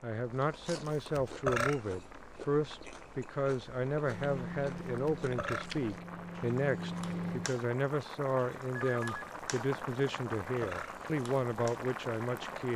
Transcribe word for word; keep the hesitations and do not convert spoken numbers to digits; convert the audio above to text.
I have not set myself to remove it, first because I never have had an opening to speak, and next because I never saw in them the disposition to hear, only one about which I much care.